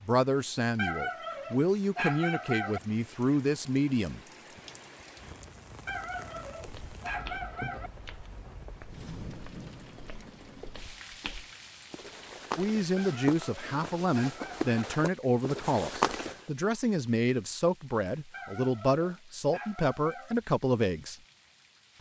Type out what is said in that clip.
Brother Samuel, will you communicate with me through this medium? Squeeze in the juice of half a lemon, then turn it over the collops. The dressing is made of soaked bread, a little butter, salt and pepper, and a couple of eggs.